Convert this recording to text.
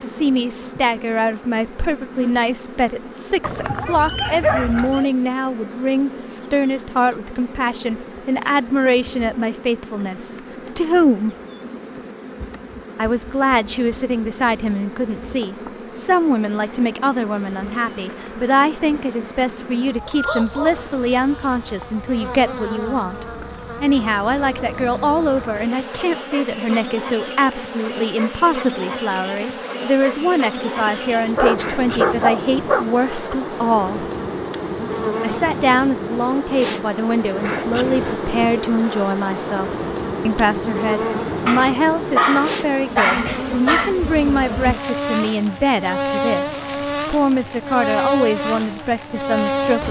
See me stagger out of my perfectly nice bed at 6 o'clock every morning now would wring the sternest heart with compassion and admiration at my faithfulness. To whom? I was glad she was sitting beside him and couldn't see. Some women like to make other women unhappy, but I think it is best for you to keep them blissfully unconscious until you get what you want. Anyhow, I like that girl all over, and I can't say that her neck is so absolutely impossibly flowery. There is one exercise here on page 20 that I hate worst of all. I sat down at the long table by the window and slowly prepared to enjoy myself. Looking past her head, my health is not very good, and you can bring my breakfast to me in bed after this. Poor Mr. Carter always wanted breakfast on the stroke